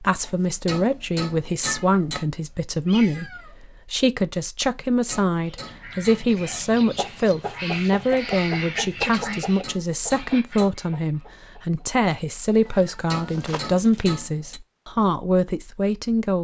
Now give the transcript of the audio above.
As for Mr. Reggie, with his swank and his bit of money, she could just chuck him aside as if he was so much filth, and never again would she cast as much as a second thought on him, and tear his silly postcard into a dozen pieces. Heart worth its weight in gold,